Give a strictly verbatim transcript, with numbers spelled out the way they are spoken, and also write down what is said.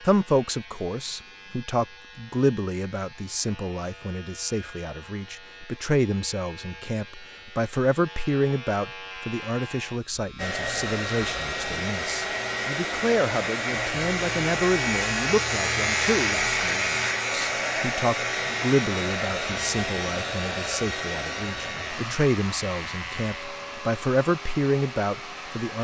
Some folks, of course, who talk glibly about the simple life when it is safely out of reach, betray themselves in camp by forever peering about for the artificial excitements of civilization which they miss. I declare, Hubbard, you're tanned like an aboriginal, and you look like one, too. Who talk glibly about the simple life when it is safely out of reach, betray themselves in camp by forever peering about for the